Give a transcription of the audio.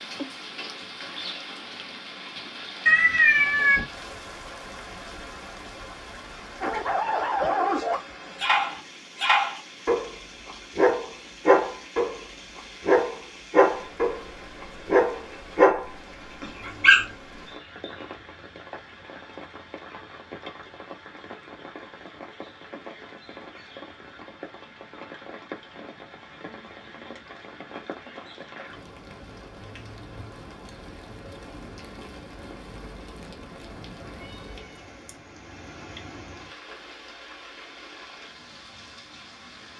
(no speech)